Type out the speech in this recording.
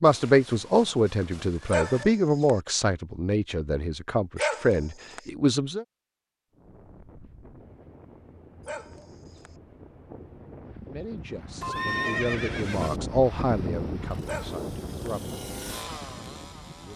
Master Bates was also attentive to the play, but being of a more excitable nature than his accomplished friend, it was observed. Many jests and irrelevant remarks, all highly unbecoming, decided to interrupt him.